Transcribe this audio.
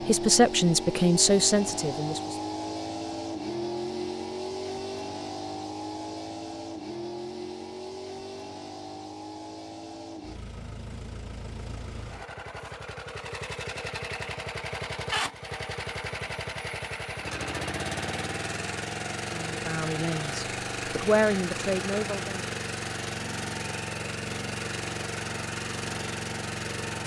His perceptions became so sensitive in this respect. But wearing him betrayed no vulgarity.